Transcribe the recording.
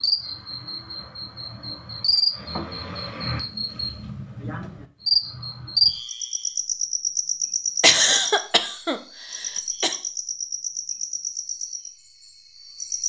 (no speech)